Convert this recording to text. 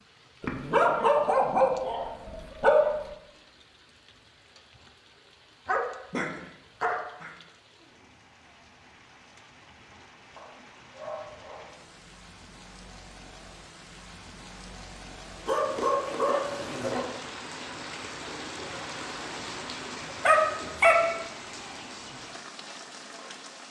(no speech)